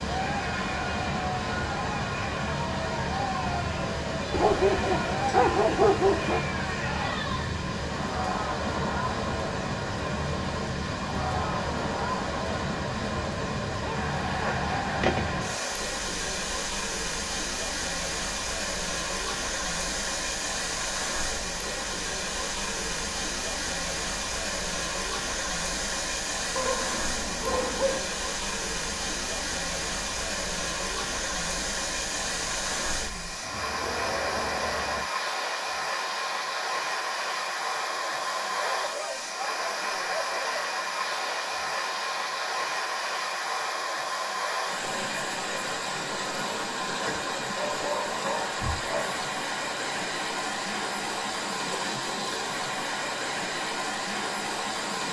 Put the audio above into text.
(no speech)